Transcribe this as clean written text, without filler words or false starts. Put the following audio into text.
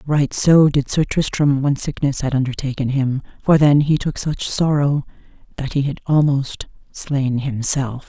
Right so did Sir Tristram when sickness had undertaken him, for then he took such sorrow that he had almost slain himself.